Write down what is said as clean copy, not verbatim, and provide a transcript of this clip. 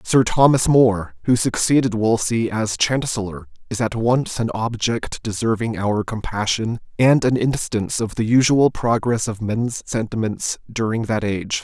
Sir Thomas More, who succeeded Wolsey as Chancellor, is at once an object deserving our compassion and an instance of the usual progress of men's sentiments during that age.